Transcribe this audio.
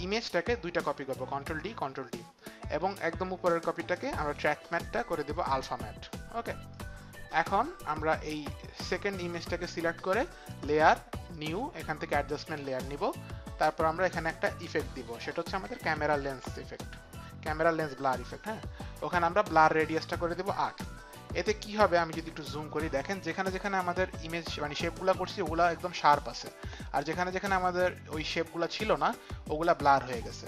ইমেজটাকে দুইটা কপি করব, control D এবং একদম উপরের কপিটাকে আমরা ট্র্যাক ম্যাটটা করে দেব আলফা ম্যাট। ওকে, এখন আমরা এই সেকেন্ড ইমেজটাকে সিলেক্ট করে লেয়ার নিউ, এখান থেকে অ্যাডজাস্টমেন্ট লেয়ার নিব। তারপর আমরা এখানে একটা ইফেক্ট দিব, সেটা হচ্ছে আমাদের camera lens effect, camera lens blur effect. হ্যাঁ, ওখানে আমরা ব্লার রেডিয়াসটা করে দেব 8। এতে কি হবে আমি যদি একটু জুম করি, দেখেন যেখানে যেখানে আমাদের ইমেজ মানে শেপগুলো করছি ওগুলো একদম শার্প আছে, আর যেখানে যেখানে আমাদের ওই শেপগুলো ছিল না ওগুলা ব্লার হয়ে গেছে।